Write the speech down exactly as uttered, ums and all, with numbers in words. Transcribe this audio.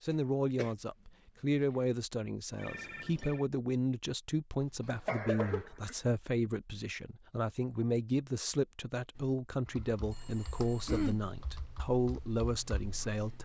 Send the royal yards up. Clear away the stunning sails. Keep her with the wind just two points abaft the beam. That's her favourite position, and I think we may give the slip to that old country devil in the course of the night. Whole lower studding sail